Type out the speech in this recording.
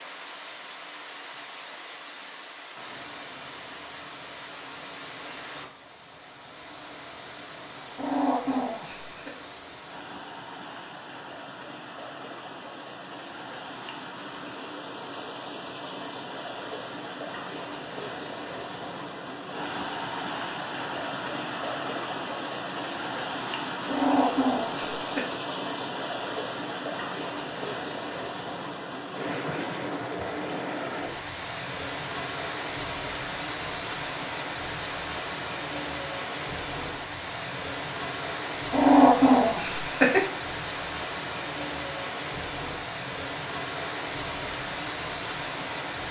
(no speech)